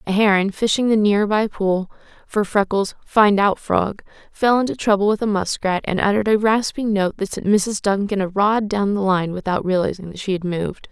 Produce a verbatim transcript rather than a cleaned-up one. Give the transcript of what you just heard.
A heron fishing the nearby pool for Freckles' find-out frog fell into trouble with a muskrat and uttered a rasping note that sent Missus Duncan a rod down the line without realizing that she had moved.